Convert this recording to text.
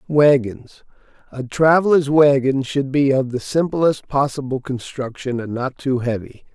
Wagons. A traveler's wagon should be of the simplest possible construction and not too heavy.